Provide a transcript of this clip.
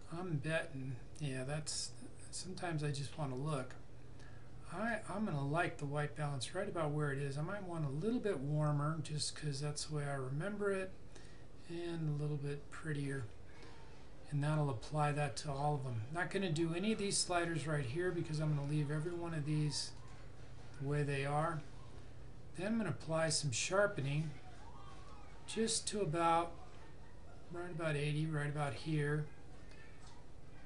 I'm betting, yeah, that's, sometimes I just want to look. I'm going to like the white balance right about where it is. I might want a little bit warmer just because that's the way I remember it, and a little bit prettier. And that'll apply that to all of them. Not going to do any of these sliders right here because I'm going to leave every one of these the way they are. Then I'm going to apply some sharpening just to about, right about 80, right about here.